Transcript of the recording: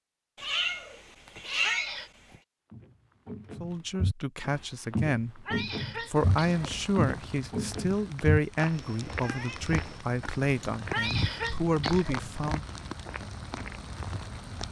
Soldiers to catch us again, for I am sure he's still very angry over the trick I played on him. Poor booby found